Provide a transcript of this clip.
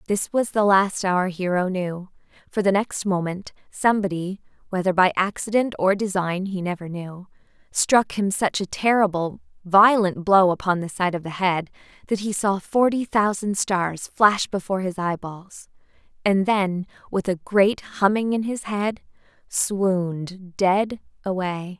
This was the last our hero knew. For the next moment, somebody, whether by accident or design he never knew, struck him such a terrible, violent blow upon the side of the head that he saw 40,000 stars flash before his eyeballs, and then, with a great humming in his head, swooned dead away.